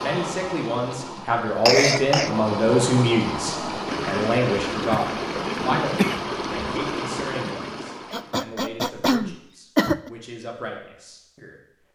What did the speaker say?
Many sickly ones have there always been among those who muse and languish for God, finally, and hate concerning ones, and the latest of virtues, which is uprightness.